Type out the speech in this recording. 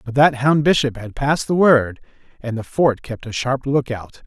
But that hound bishop had passed the word, and the fort kept a sharp lookout.